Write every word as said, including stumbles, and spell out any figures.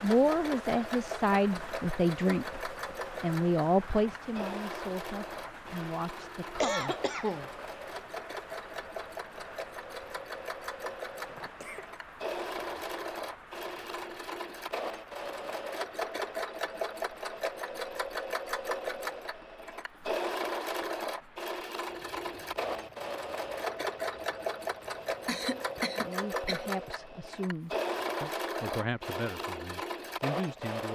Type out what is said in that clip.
Moore was at his side with a drink, and we all placed him on the sofa and watched the color. Perhaps assumed. Or perhaps a better thing, induced him to